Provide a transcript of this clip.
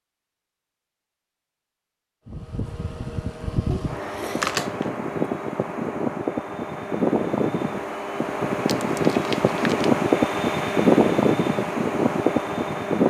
(no speech)